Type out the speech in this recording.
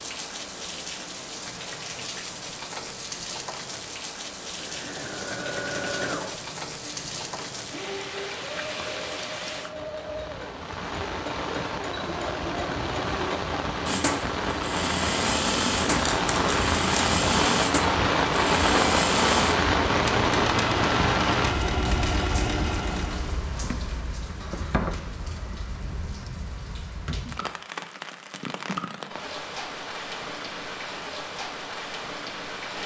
(no speech)